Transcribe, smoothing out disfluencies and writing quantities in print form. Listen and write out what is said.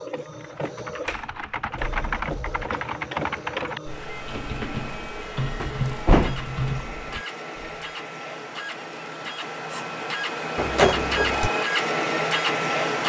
(no speech)